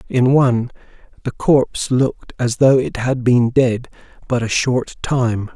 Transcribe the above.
In one, the corpse looked as though it had been dead but a short time.